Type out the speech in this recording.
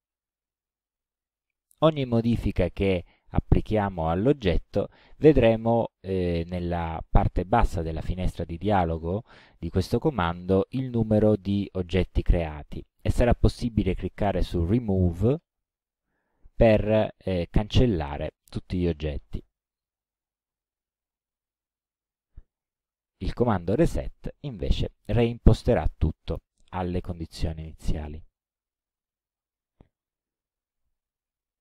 Ogni modifica che applichiamo all'oggetto vedremo nella parte bassa della finestra di dialogo di questo comando il numero di oggetti creati e sarà possibile cliccare su Remove per cancellare tutti gli oggetti. Il comando Reset invece reimposterà tutto alle condizioni iniziali.